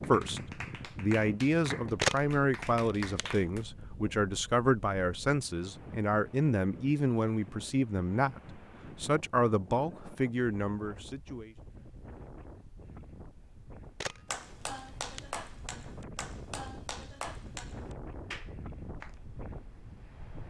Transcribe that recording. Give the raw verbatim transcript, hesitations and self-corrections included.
First, the ideas of the primary qualities of things, which are discovered by our senses, and are in them even when we perceive them not. Such are the bulk, figure, number, situation.